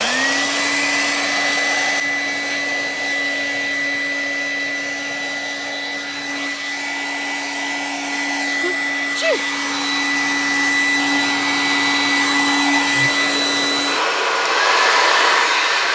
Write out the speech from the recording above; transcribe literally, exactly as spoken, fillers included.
(no speech)